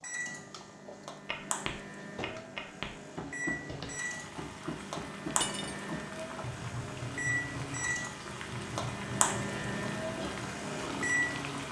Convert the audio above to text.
(no speech)